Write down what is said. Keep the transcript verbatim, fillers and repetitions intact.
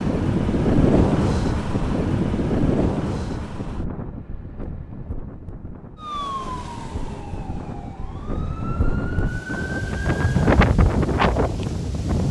(no speech)